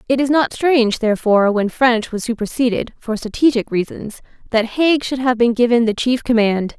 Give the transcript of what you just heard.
It is not strange, therefore, when French was superseded, for strategic reasons, that Haig should have been given the chief command.